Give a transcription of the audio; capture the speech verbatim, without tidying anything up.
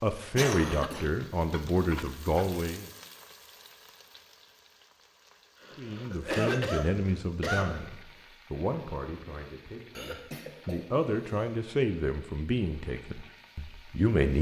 A fairy doctor on the borders of Galway, freeing the friends and enemies of the dying, the one party trying to take them, the other trying to save them from being taken. You may need